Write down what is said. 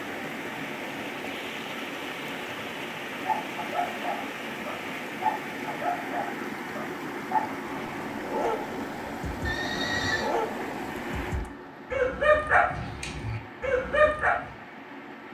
(no speech)